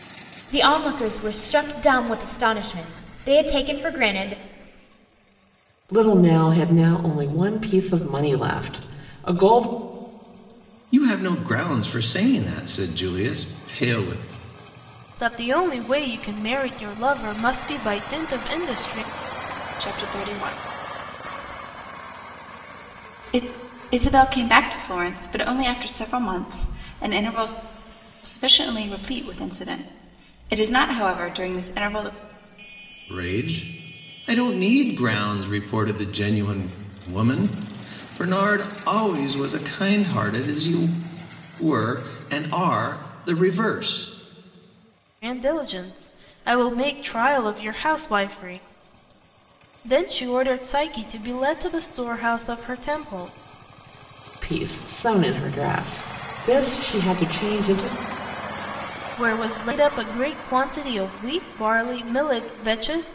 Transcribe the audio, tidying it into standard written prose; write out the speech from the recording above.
The onlookers were struck dumb with astonishment. They had taken for granted. Little Nell had now only one piece of money left. A gold... You have no grounds for saying that, said Julius, pale with... That the only way you can merit your lover must be by dint of industry. Chapter 31. Isabel came back to Florence, but only after several months, an interval sufficiently replete with incident. It is not, however, during this interval that... Rage? I don't need grounds, reported the genuine woman. Bernard always was a kind-hearted as you were and are the reverse. And diligence. I will make trial of your housewifery. Then she ordered Psyche to be led to the storehouse of her temple. Piece sewn in her dress. This she had to change into... Where was laid up a great quantity of wheat, barley, millet, vetches,